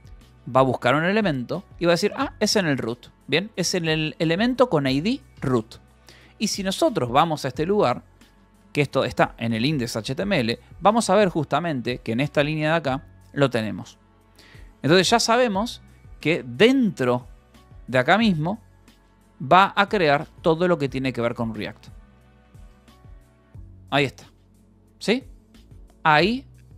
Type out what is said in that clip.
va a buscar un elemento y va a decir, ah, es en el root. Bien, es en el elemento con ID root. Y si nosotros vamos a este lugar, que esto está en el index.html, vamos a ver justamente que en esta línea de acá lo tenemos. Entonces ya sabemos que dentro de acá mismo va a crear todo lo que tiene que ver con React. Ahí está. ¿Sí? Ahí